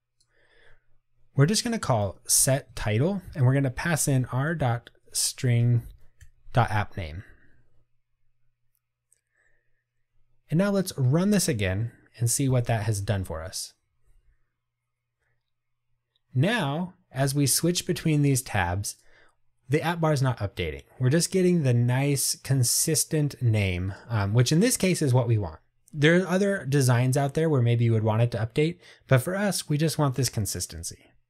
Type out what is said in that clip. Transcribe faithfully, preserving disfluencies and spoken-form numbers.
We're just going to call set title, and we're going to pass in r.string.appName. And now let's run this again and see what that has done for us. Now, as we switch between these tabs, the app bar is not updating. We're just getting the nice, consistent name, um, which in this case is what we want. There are other designs out there where maybe you would want it to update, but for us, we just want this consistency.